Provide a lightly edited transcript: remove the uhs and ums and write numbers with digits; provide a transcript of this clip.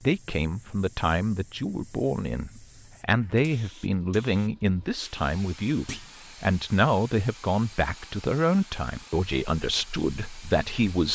They came from the time that you were born in, and they have been living in this time with you, and now they have gone back to their own time." Georgie understood that he was